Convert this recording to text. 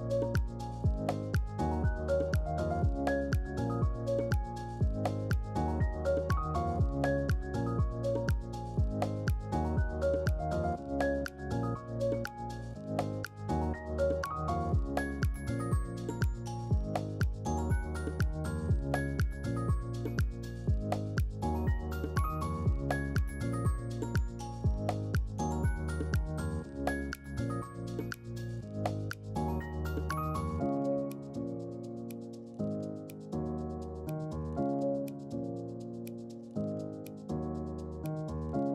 (no speech)